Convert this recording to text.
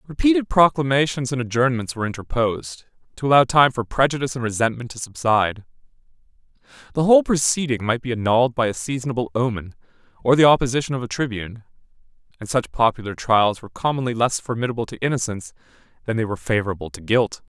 Repeated proclamations and adjournments were interposed, to allow time for prejudice and resentment to subside. The whole proceeding might be annulled by a seasonable omen, or the opposition of a tribune, and such popular trials were commonly less formidable to innocence than they were favorable to guilt.